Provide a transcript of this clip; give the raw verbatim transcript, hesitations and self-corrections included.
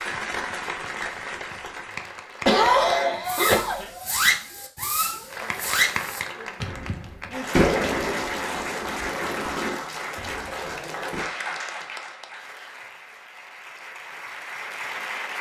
(no speech)